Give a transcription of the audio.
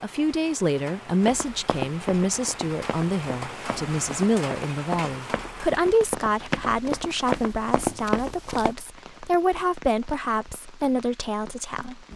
A few days later, a message came from Mrs. Stewart on the hill to Mrs. Miller in the valley. Could Undy Scott have had Mr. Chaffanbrass down at the clubs, there would have been, perhaps, another tale to tell.